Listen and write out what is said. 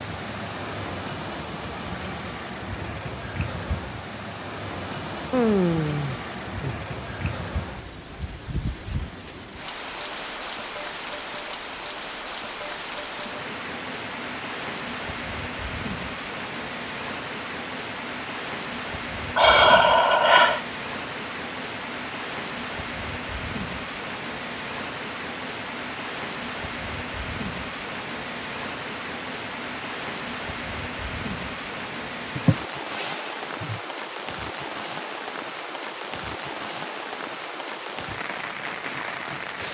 Mm.